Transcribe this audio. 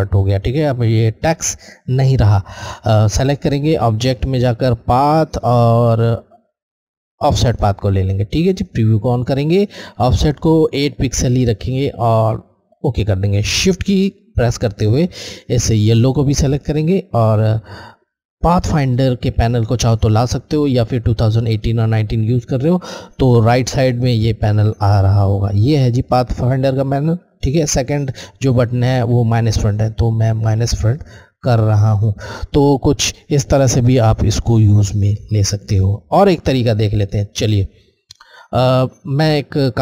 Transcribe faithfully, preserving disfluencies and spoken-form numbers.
हो गया, ठीक है। अब ये टैक्स नहीं रहा, सेलेक्ट करेंगे, ऑब्जेक्ट में जाकर पाथ और ऑफसेट पाथ को ले लेंगे, ठीक है जी। प्रीव्यू को ऑन करेंगे, ऑफसेट को एट पिक्सल ही रखेंगे और ओके कर देंगे। शिफ्ट की प्रेस करते हुए ऐसे येलो को भी सेलेक्ट करेंगे और पाथ फाइंडर के पैनल को चाहो तो ला सकते हो, या फिर टू थाउजेंड एटीन और नाइनटीन यूज़ कर रहे हो तो राइट साइड में ये पैनल आ रहा होगा। ये है जी पाथ फाइंडर का पैनल, ठीक है। सेकंड जो बटन है वो माइनस फ्रंट है, तो मैं माइनस फ्रंट कर रहा हूँ। तो कुछ इस तरह से भी आप इसको यूज़ में ले सकते हो। और एक तरीका देख लेते हैं, चलिए। मैं एक